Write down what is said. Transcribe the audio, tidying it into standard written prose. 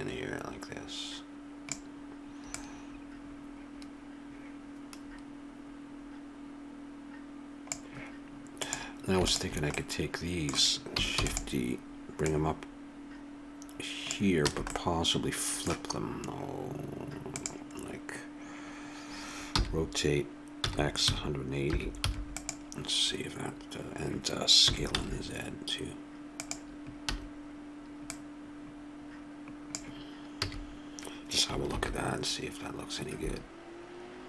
in here like this. And I was thinking I could take these and Shift-D, bring them up here, but possibly flip them. Oh, like rotate X 180. Let's see if that, and scale on the Z too. Just have a look at that and see if that looks any good.